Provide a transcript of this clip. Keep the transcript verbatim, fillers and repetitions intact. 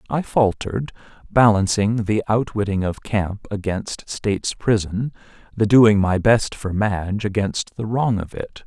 I faltered, balancing the outwitting of camp against State's prison, the doing my best for Madge against the wrong of it.